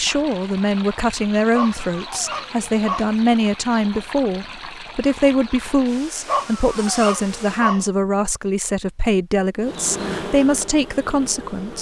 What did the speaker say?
Sure, the men were cutting their own throats, as they had done many a time before, but if they would be fools, and put themselves into the hands of a rascally set of paid delegates, they must take the consequence.